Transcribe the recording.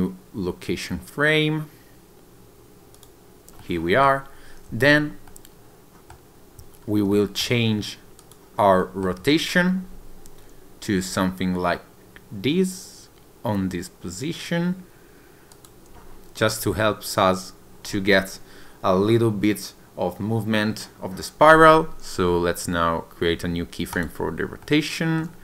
location frame. Here we are. Then we will change our rotation to something like this on this position, just to help us to get a little bit of movement of the spiral. So let's now create a new keyframe for the rotation.